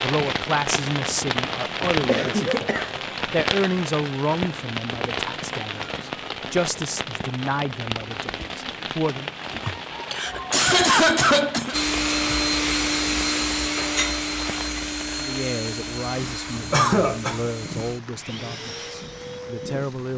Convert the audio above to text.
The lower classes in the city are utterly disadvantaged. Their earnings are wrung from them by the tax gatherers. Justice is denied them by the judges, who are the air as it rises from the ground and blurs all distant objects. The terrible